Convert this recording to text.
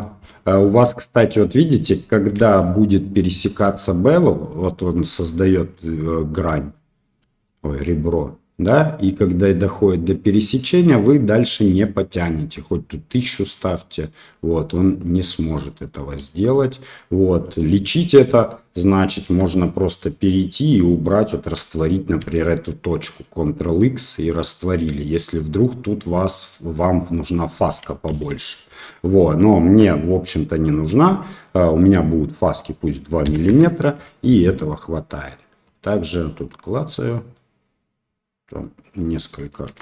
У вас, кстати, вот видите, когда будет пересекаться bevel, вот он создает грань, ребро, да, и когда доходит до пересечения, вы дальше не потянете, хоть тут 1000 ставьте, вот, он не сможет этого сделать. Вот, лечить это значит, можно просто перейти и убрать, вот, растворить, например, эту точку, Ctrl-X и растворили, если вдруг тут вам нужна фаска побольше. Вот, но мне, в общем-то, не нужна, у меня будут фаски пусть 2 мм, и этого хватает. Также тут клацаю. Там несколько